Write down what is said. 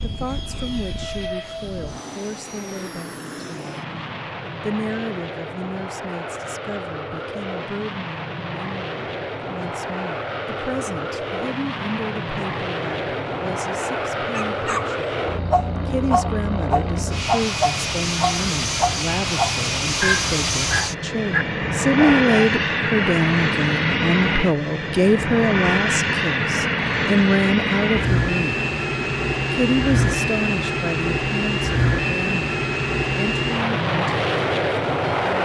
The thoughts from which she recoiled forced their way back to her. The narrative of the nursemaid's discovery became a burden on her memory once more. The present, hidden under the paper wrapper, was a 6-penny picture. Kitty's grandmother disapproved of spending money lavishly on birthday gifts for children. Sydney laid her down again on the pillow, gave her a last kiss, and ran out of the room. Kitty was astonished by the appearance of her grandmother entering into